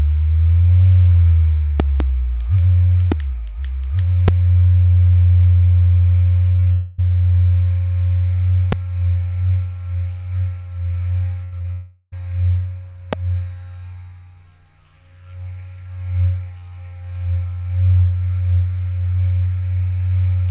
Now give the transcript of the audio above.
(no speech)